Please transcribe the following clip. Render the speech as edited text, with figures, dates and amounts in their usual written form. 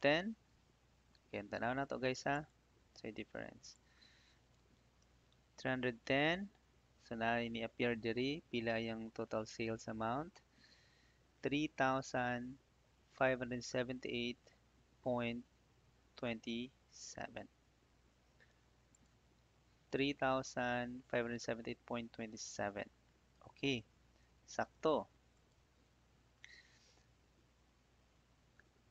10. Okay, tanaw na to guys ha. So difference. 310. So na ini appear diri pila yung total sales amount. 3,578.27. Okay. Sakto.